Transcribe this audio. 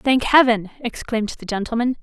"Thank heaven!" exclaimed the gentleman.